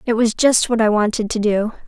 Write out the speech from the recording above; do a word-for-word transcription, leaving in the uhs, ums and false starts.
It was just what I wanted to do.